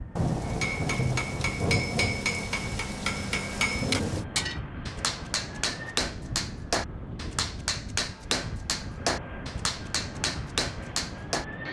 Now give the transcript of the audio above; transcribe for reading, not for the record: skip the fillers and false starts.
(no speech)